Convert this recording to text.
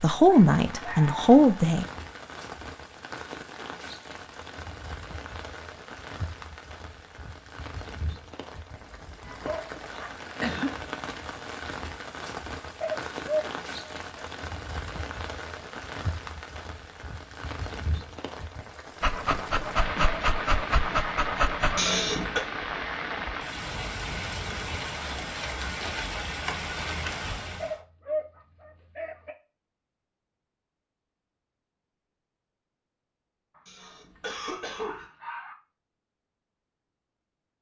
the whole night and the whole day.